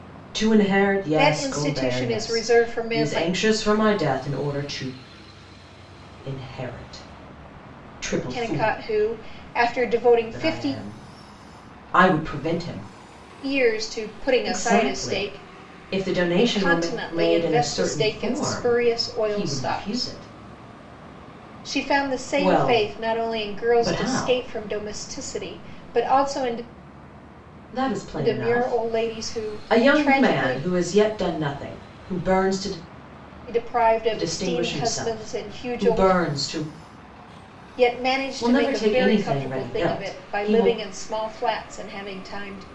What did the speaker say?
To inherit, yes, that institution is reserved for men. He is anxious for my death in order to inherit. Triple Kennicott, who, after devoting 50 I would prevent him. Years to putting aside his stake, if the donation were made in a certain form, in spurious oil he would refuse it. She found the same faith not only in girls' escape from domesticity, but also in that is plain demure old ladies who a young man who has yet done nothing, who burns to deprived of esteemed husbands and huge who burns to yet managed to make a very comfortable thing of it by living in small flats and having time to